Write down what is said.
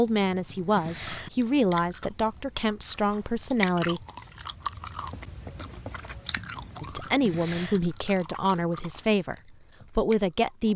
Old man as he was, he realized that Dr. Kemp's strong personality to any woman whom he cared to honor with his favor. But with a "Get thee